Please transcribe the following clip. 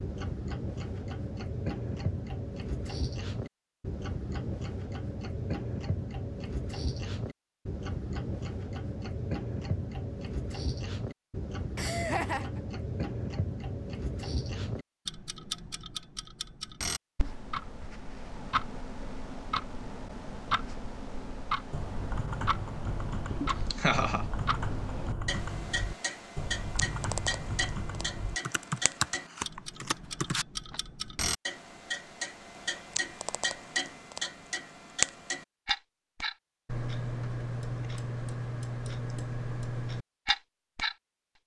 (no speech)